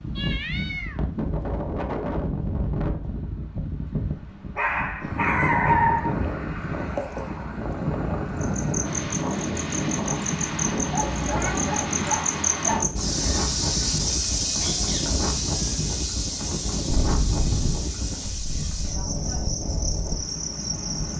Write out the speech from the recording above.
(no speech)